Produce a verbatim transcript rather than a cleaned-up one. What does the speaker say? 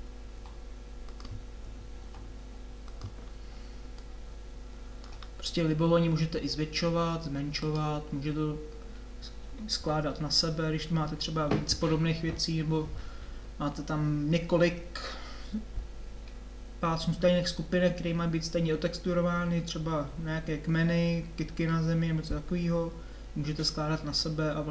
Prostě libovolně můžete i zvětšovat, zmenšovat, můžete to skládat na sebe, když máte třeba víc podobných věcí, nebo máte tam několik pásů stejných skupinek, které mají být stejně otexturovány, třeba nějaké kmeny, kytky na zemi nebo něco takového, můžete skládat na sebe a